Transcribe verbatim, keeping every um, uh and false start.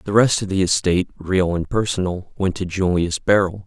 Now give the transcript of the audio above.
The rest of the estate, real and personal, went to Julius Beryl.